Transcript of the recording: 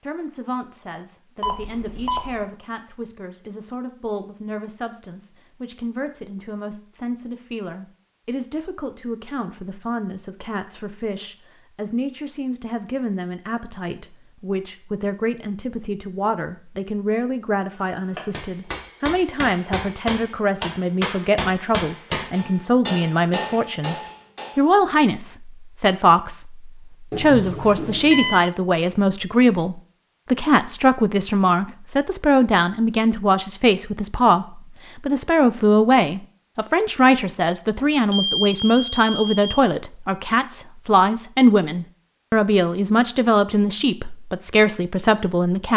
German savant says that at the end of each hair of a cat's whiskers is a sort of bulb of nervous substance which converts it into a most sensitive feeler. It is difficult to account for the fondness of cats for fish, as nature seems to have given them an appetite which, with their great antipathy to water, they can rarely gratify unassisted. How many times have her tender caresses made me forget my troubles, and consoled me in my misfortunes. "Your Royal Highness," said Fawkes, "chose of course the shady side of the way as most agreeable." The cat, struck with this remark, set the sparrow down and began to wash his face with his paw, but the sparrow flew away. A French writer says the 3 animals that waste most time over their toilet are cats, flies, and women. Mirabile is much developed in the sheep, but scarcely perceptible in the cat.